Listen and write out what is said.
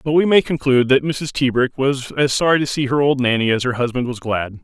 But we may conclude that Mrs. Tebrick was as sorry to see her old nanny as her husband was glad.